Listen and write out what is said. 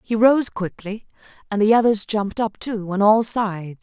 He rose quickly, and the others jumped up too on all sides.